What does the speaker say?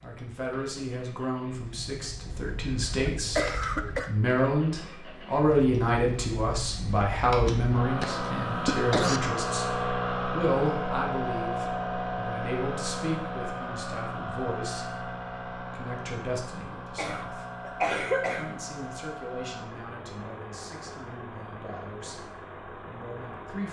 Our Confederacy has grown from 6 to 13 states. Maryland, already united to us by hallowed memories and material interests, will, I believe, when able to speak with unstaffed voice, connect her destiny with the South. Currency in circulation amounted to more than $60 million, and more than